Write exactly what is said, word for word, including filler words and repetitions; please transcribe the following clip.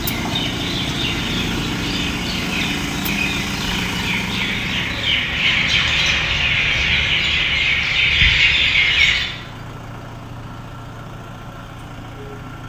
(no speech)